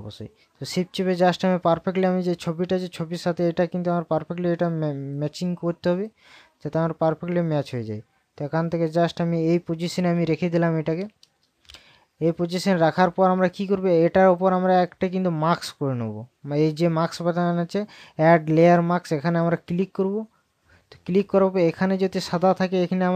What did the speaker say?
অবশ্যই। তো শিফট চেপে জাস্ট আমি পারফেক্টলি আমি যে ছবিটা যে ছবির সাথে এটা কিন্তু আমার পারফেক্টলি এটা ম্যাচিং করতে হবে যাতে আমার পারফেক্টলি ম্যাচ হয়ে যায়। তো এখান থেকে জাস্ট আমি এই পজিশনে আমি রেখে দিলাম এটাকে। এই পজিশন রাখার পর আমরা কি করব, এটার উপর আমরা একটা কিন্তু মার্কস করে নেব। এই যে মার্কস বাটন আছে অ্যাড লেয়ার মার্কস, এখানে আমরা ক্লিক করব। তো ক্লিক করার পর এখানে যদি সাদা থাকে এখানে